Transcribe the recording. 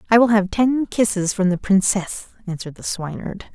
"I will have 10 kisses from the princess," answered the swineherd.